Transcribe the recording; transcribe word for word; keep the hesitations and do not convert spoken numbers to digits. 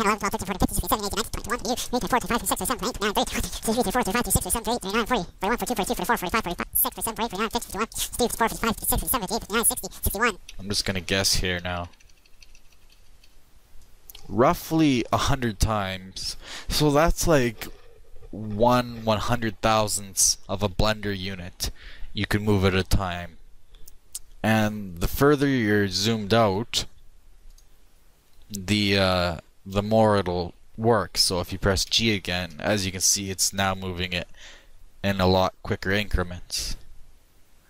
eleven, twelve, thirteen, fourteen, fifteen, sixteen, seventeen, eighteen, nineteen, twenty, twenty-one, twenty-two, twenty-three, twenty-four, twenty-five, twenty-six, twenty-seven, twenty-eight, twenty-nine, thirty, thirty-one, thirty-two, thirty-three, thirty-four, thirty-five, forty-five, forty-six, forty-seven, forty-eight, forty-nine, fifty, fifty-one, sixty, fifty-two, fifty-three, fifty-four, fifty-five, fifty-six, fifty-seven, fifty-eight, fifty-nine, sixty, sixty-one. I'm just gonna guess here now. Roughly a hundred times. So that's like one one hundred thousandths of a blender unit you can move at a time. And the further you're zoomed out, the uh, the more it'll work. So if you press G again, as you can see, it's now moving it in a lot quicker increments.